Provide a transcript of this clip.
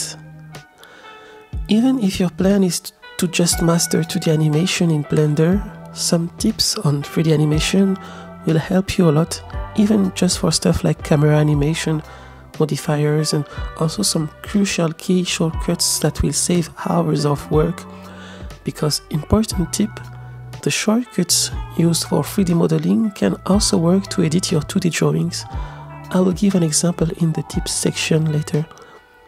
Even if your plan is to just master 2D animation in Blender, some tips on 3D animation will help you a lot, even just for stuff like camera animation, modifiers, and also some crucial key shortcuts that will save hours of work. Because important tip, the shortcuts used for 3D modeling can also work to edit your 2D drawings. I will give an example in the tips section later.